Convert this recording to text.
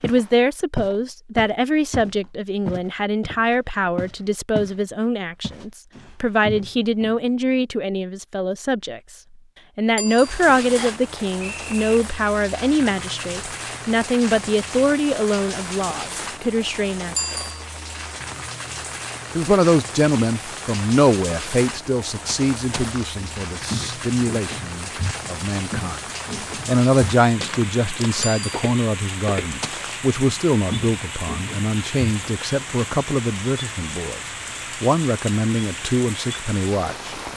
It was there supposed that every subject of England had entire power to dispose of his own actions, provided he did no injury to any of his fellow subjects, and that no prerogative of the king, no power of any magistrate, nothing but the authority alone of laws could restrain that king. He was one of those gentlemen from nowhere fate still succeeds in producing for the stimulation of mankind. And another giant stood just inside the corner of his garden, which was still not built upon and unchanged except for a couple of advertisement boards, one recommending a 2 and 6 penny watch,